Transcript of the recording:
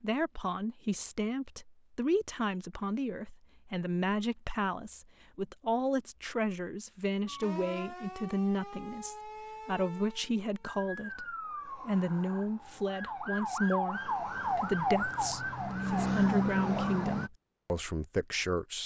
Thereupon he stamped 3 times upon the earth, and the magic palace with all its treasures vanished away into the nothingness out of which he had called it, and the gnome fled once more to the depths of his underground kingdom. From thick shirts